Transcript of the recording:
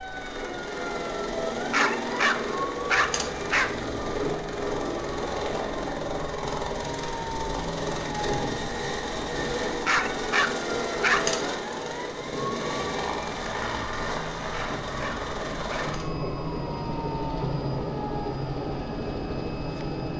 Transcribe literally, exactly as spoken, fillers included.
(no speech)